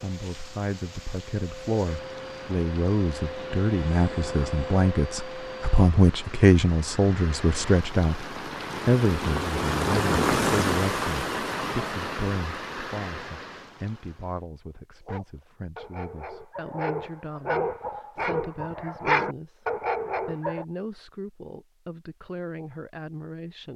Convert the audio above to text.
On both sides of the parquetted floor lay rows of dirty mattresses and blankets, upon which occasional soldiers were stretched out. Everything was in bits of burned cloth and empty bottles with expensive French labels. Major Donald sent about his business, and made no scruple of declaring her admiration